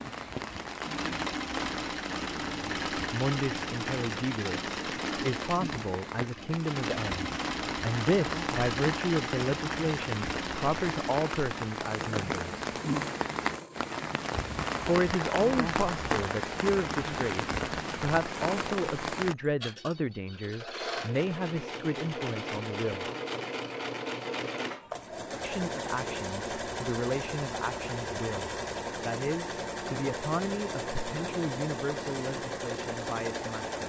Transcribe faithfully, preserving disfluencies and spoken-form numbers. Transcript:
Mundus Intelligibilis is possible as a kingdom of ends, and this by virtue of the legislation proper to all persons as members. For it is always possible that fear of disgrace, perhaps also a pure dread of other dangers, may have a secret influence on the will. Relation of actions to the relation of actions will, that is, to the autonomy of potential universal legislation by its master.